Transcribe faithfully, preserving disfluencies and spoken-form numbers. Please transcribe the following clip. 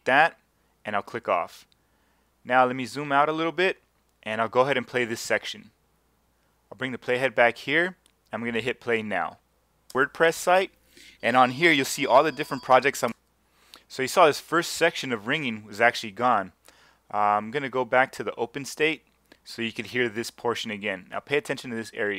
that, and I'll click off. Now let me zoom out a little bit, and I'll go ahead and play this section. I'll bring the playhead back here. I'm going to hit play now. WordPress site, and on here you'll see all the different projects I'm so you saw this first section of ringing was actually gone. Uh, I'm going to go back to the open state so you can hear this portion again. Now pay attention to this area.